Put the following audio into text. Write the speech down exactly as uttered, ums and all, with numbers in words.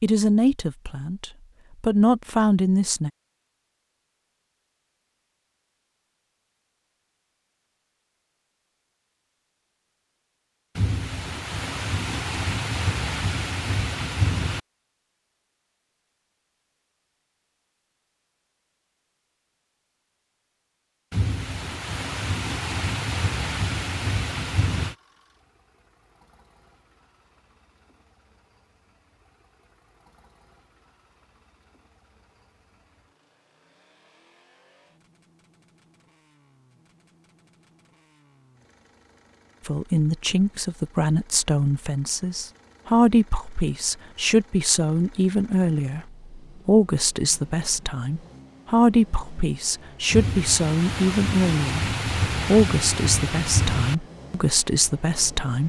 It is a native plant, but not found in this nation. In the chinks of the granite stone fences. Hardy poppies should be sown even earlier. August is the best time. Hardy poppies should be sown even earlier. August is the best time. August is the best time.